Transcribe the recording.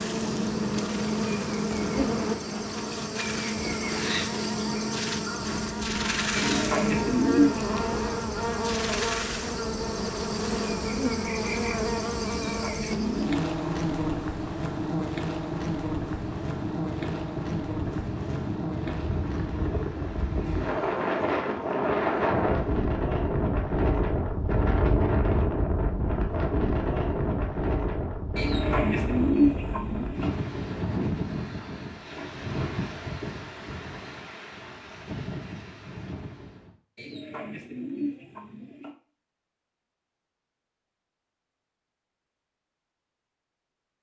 (no speech)